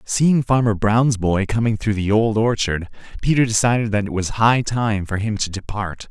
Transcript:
Seeing Farmer Brown's boy coming through the old orchard, Peter decided that it was high time for him to depart.